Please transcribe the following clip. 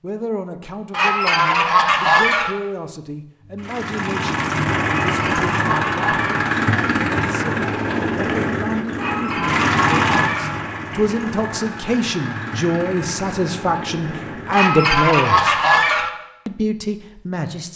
whether on account of the longing, the great curiosity, imagination, and disposition of laughter, that they blinded everything that was. 'Twas intoxication, joy, satisfaction, and applause. Beauty, majesty,